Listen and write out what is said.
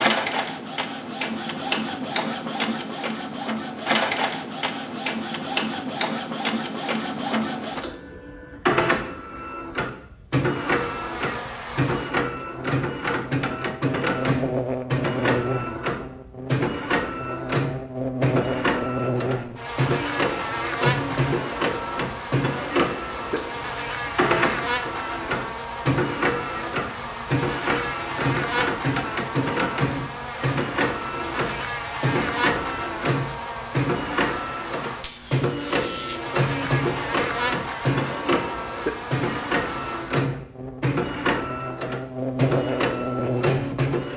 (no speech)